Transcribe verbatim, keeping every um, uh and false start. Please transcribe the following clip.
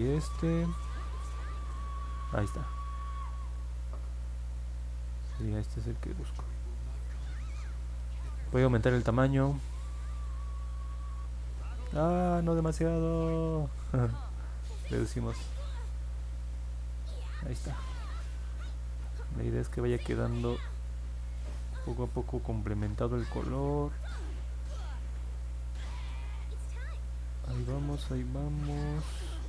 Y este, ahí está. Sí, este es el que busco. Voy a aumentar el tamaño. Ah, no demasiado. Reducimos. Ahí está. La idea es que vaya quedando poco a poco complementado el color. Ahí vamos, ahí vamos.